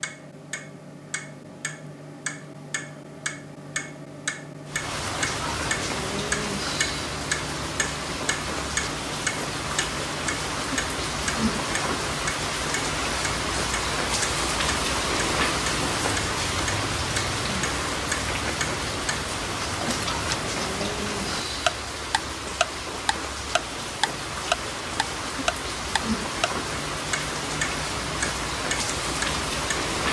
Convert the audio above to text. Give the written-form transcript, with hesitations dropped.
(no speech)